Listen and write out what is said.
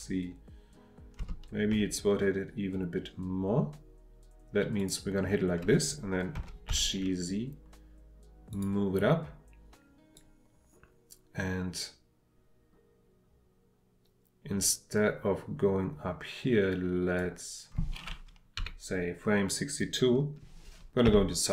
see. Maybe it's rotated even a bit more. That means we're gonna hit it like this and then GZ, move it up. And instead of going up here, let's say frame 62, we're gonna go to